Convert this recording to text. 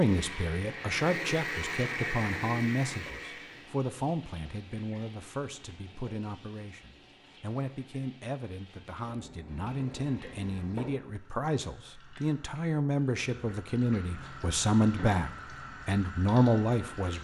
During this period, a sharp check was kept upon Han messages, for the phone plant had been one of the first to be put in operation, and when it became evident that the Hans did not intend any immediate reprisals, the entire membership of the community was summoned back, and normal life was